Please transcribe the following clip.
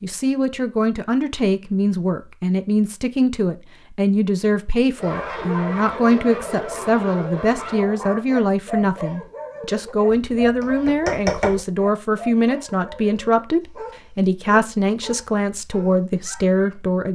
You see, what you're going to undertake means work, and it means sticking to it, and you deserve pay for it, and you're not going to accept several of the best years out of your life for nothing. Just go into the other room there and close the door for a few minutes, not to be interrupted. And he cast an anxious glance toward the stair door again.